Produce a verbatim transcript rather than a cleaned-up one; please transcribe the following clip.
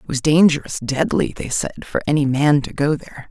It was dangerous, deadly, they said, for any man to go there.